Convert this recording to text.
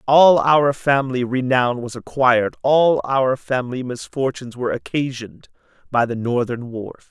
All our family renown was acquired, all our family misfortunes were occasioned by the Northern Wars.